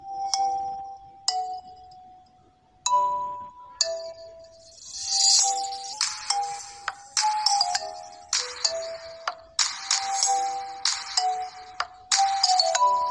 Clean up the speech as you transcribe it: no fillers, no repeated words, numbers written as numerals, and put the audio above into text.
(no speech)